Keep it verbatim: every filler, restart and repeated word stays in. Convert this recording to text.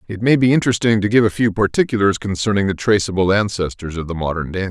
It may be interesting to give a few particulars concerning the traceable ancestors of the modern Danes.